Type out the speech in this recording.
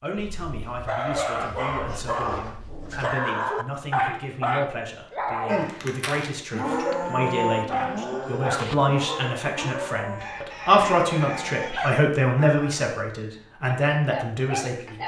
Only tell me how I can be useful to you and Sir William, and believe nothing could give me more pleasure, being, with the greatest truth, my dear lady, your most obliged and affectionate friend. After our 2 months' trip, I hope they will never be separated, and then let them do as they please.